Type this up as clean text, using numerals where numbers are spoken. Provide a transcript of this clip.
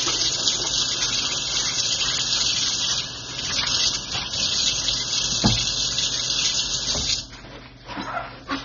(no speech)